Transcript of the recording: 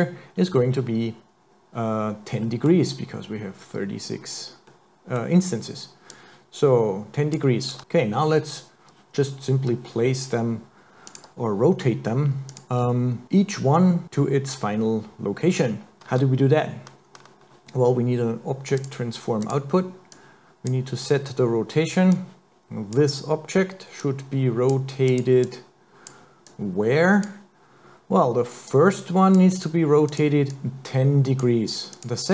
is going to be 10 degrees because we have 36 instances. So 10 degrees. Okay, now let's just simply place them or rotate them, each one to its final location. How do we do that? Well, we need an object transform output. We need to set the rotation. This object should be rotated where? Well, the first one needs to be rotated 10 degrees. The